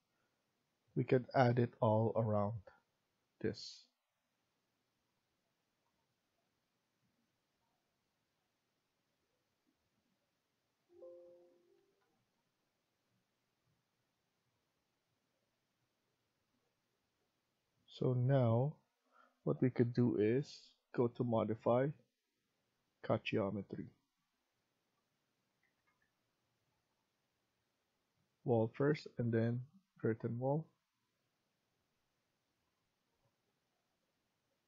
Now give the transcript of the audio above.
we could add it all around this. So now what we could do is go to modify, cut geometry, wall first and then curtain wall.